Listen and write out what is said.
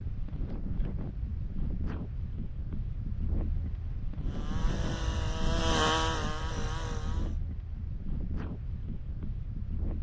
(no speech)